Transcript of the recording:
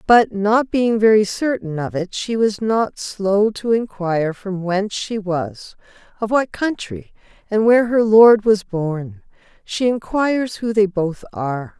But not being very certain of it, she was not slow to inquire from whence she was, of what country, and where her lord was born. She inquires who they both are.